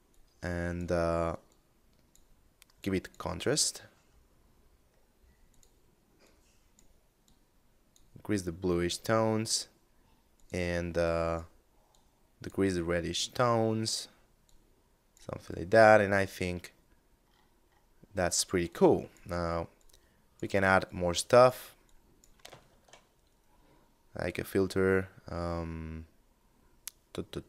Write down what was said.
and give it contrast. Increase the bluish tones and decrease the reddish tones, something like that, and I think that's pretty cool. Now we can add more stuff like a filter,